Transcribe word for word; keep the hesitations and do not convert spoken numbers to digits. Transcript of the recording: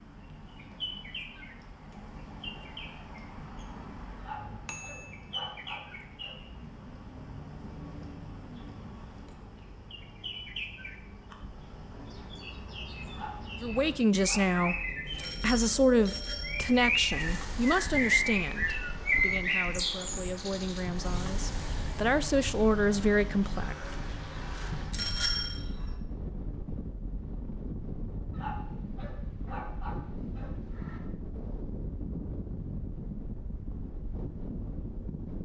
Your waking just now has a sort of connection. You must understand, began Howard abruptly, avoiding Graham's eyes, that our social order is very complex.